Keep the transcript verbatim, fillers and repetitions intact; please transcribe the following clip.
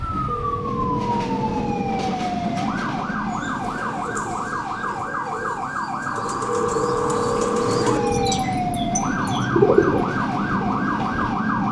(no speech)